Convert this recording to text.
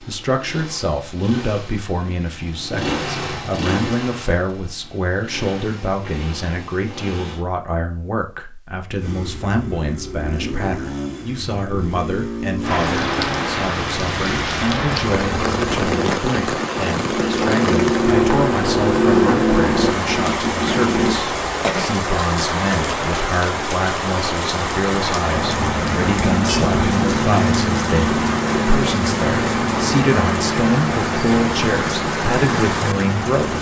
The structure itself loomed up before me in a few seconds, a rambling affair with square-shouldered balconies and a great deal of wrought iron work, after the most flamboyant Spanish pattern. You saw her mother and father, sobbing, and the joy the child would bring, and, strangling, I tore myself from my embrace and shot to the surface. Sea bronze men, with hard, black muscles and fearless eyes, ready guns slapping their thighs as they... Persons there, seated on stone or coral chairs, padded with marine growth,